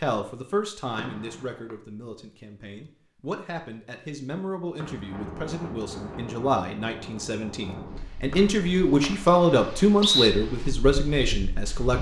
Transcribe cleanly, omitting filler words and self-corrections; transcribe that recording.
tell for the first time in this record of the militant campaign what happened at his memorable interview with President Wilson in July 1917, an interview which he followed up 2 months later with his resignation as collector